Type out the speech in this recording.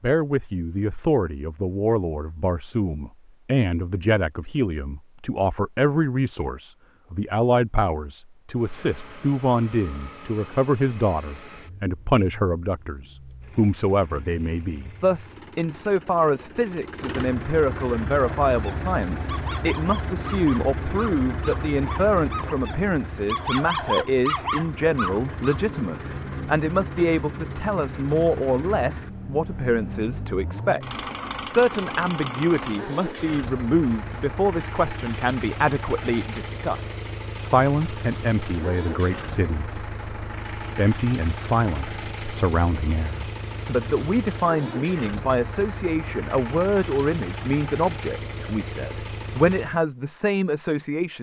bear with you the authority of the warlord of Barsoom and of the Jeddak of Helium to offer every resource of the Allied powers to assist Thuvan Din to recover his daughter and punish her abductors, whomsoever they may be. Thus, insofar as physics is an empirical and verifiable science, it must assume or prove that the inference from appearances to matter is, in general, legitimate, and it must be able to tell us more or less what appearances to expect. Certain ambiguities must be removed before this question can be adequately discussed. Silent and empty lay the great city. Empty and silent, surrounding air. But that we defined meaning by association. A word or image means an object, we said, when it has the same association